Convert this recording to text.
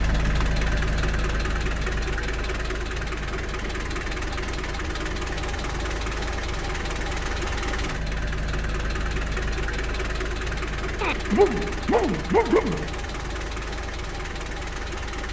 (no speech)